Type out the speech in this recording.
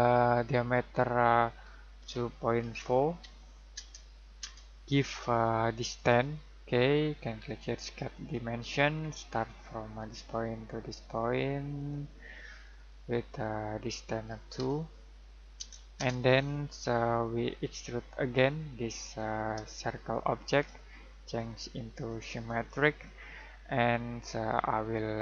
diameter 2.4. Give distance. Okay, can click here, sketch dimension, start from this point to this point with distance 2, and then we extrude again this circle object, change into symmetric, and I will